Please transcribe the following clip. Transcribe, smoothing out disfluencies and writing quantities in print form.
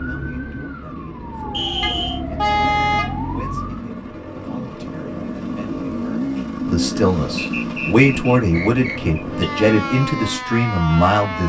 Now, you won't not eat for weeks and once it voluntarily began to emerge, the stillness, way toward a wooded cape that jetted into the stream a mile